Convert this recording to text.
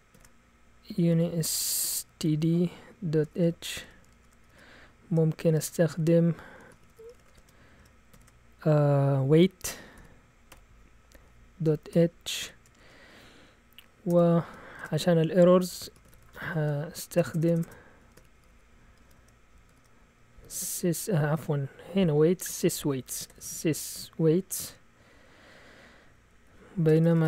unistd.h. ممكن استخدم weight.h. وعشان الايرورز هستخدم هنا weights sys weights بينما